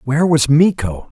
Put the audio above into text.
Where was Miko?